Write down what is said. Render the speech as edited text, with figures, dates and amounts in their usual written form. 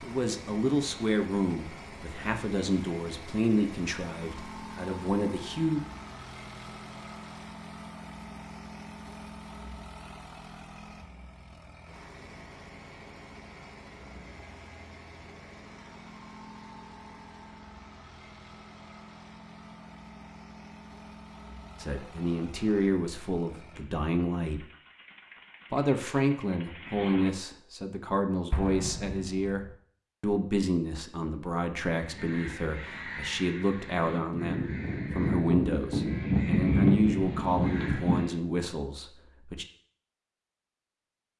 It was a little square room with half a dozen doors plainly contrived out of one of the huge... and the interior was full of the dying light. "Father Franklin, Holiness," said the Cardinal's voice at his ear. Dual busyness on the broad tracks beneath her as she had looked out on them from her windows, and an unusual calling of horns and whistles, which